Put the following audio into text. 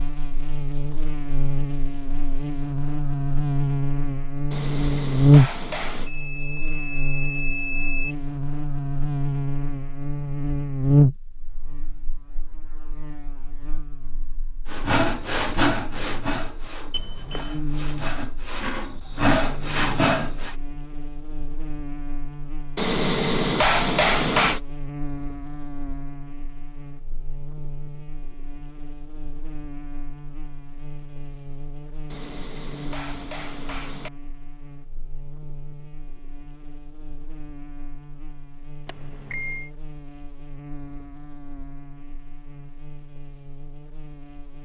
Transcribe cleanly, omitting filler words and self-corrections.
(no speech)